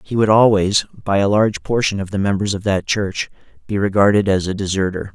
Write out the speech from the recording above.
he would always, by a large portion of the members of that church, be regarded as a deserter.